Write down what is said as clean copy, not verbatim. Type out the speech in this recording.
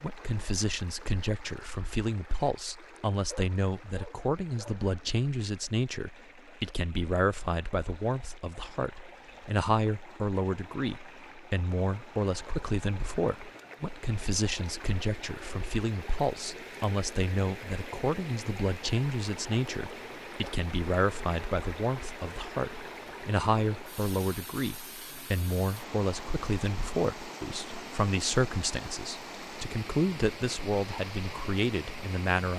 What can physicians conjecture from feeling the pulse, unless they know that according as the blood changes its nature, it can be rarefied by the warmth of the heart in a higher or lower degree, and more or less quickly than before? What can physicians conjecture from feeling the pulse, unless they know that according as the blood changes its nature, it can be rarefied by the warmth of the heart in a higher or lower degree, and more or less quickly than before? From these circumstances, to conclude that this world had been created in the manner